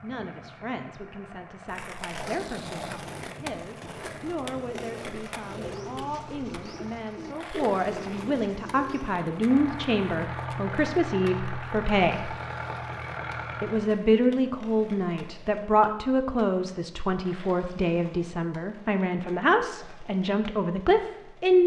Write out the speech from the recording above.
None of his friends would consent to sacrifice their personal comfort for his, nor was there to be found in all England a man so poor as to be willing to occupy the doomed chamber on Christmas Eve for pay. It was a bitterly cold night that brought to a close this 24th day of December. I ran from the house and jumped over the cliff